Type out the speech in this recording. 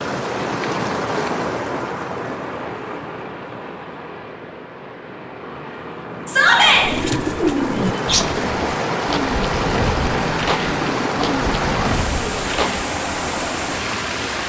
(no speech)